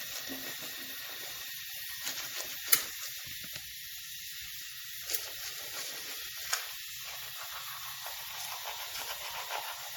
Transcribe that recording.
(no speech)